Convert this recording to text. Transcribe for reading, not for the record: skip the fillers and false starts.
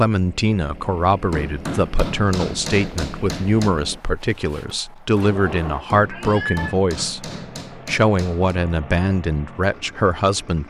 Clementina corroborated the paternal statement with numerous particulars, delivered in a heartbroken voice, showing what an abandoned wretch her husband